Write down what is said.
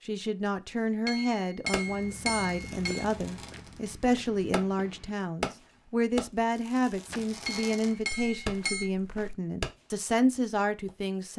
She should not turn her head on one side and the other, especially in large towns, where this bad habit seems to be an invitation to the impertinent. The senses are to things